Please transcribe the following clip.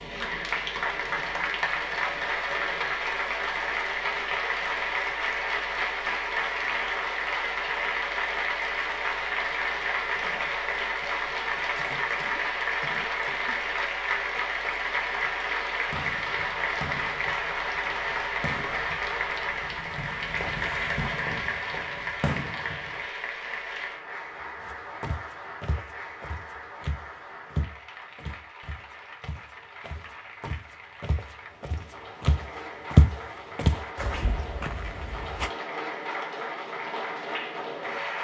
(no speech)